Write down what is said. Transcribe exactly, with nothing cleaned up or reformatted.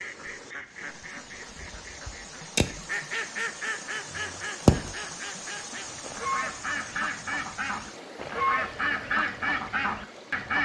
(no speech)